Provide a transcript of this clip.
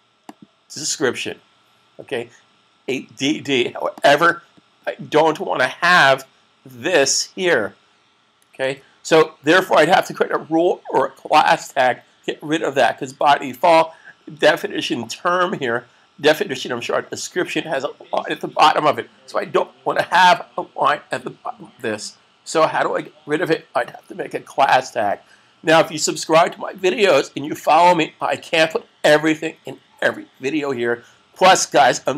description. Okay, however, I don't want to have this here. Okay, so therefore I'd have to create a rule or a class tag to get rid of that, because by default, definition term here, definition, I'm sure, description has a line at the bottom of it. So I don't want to have a line at the bottom of this. So how do I get rid of it? I'd have to make a class tag. Now, if you subscribe to my videos and you follow me, I can't put everything in every video here. Plus, guys, I'm